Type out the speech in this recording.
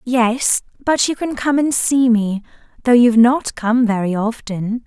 Yes, but you can come and see me, though you've not come very often.